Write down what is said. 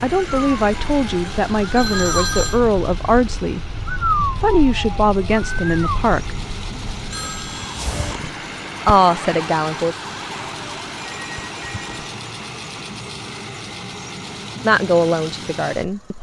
I don't believe I told you that my governor was the Earl of Ardsley. Funny you should bob against him in the park. Ah, said a gallant voice. Not go alone to the garden.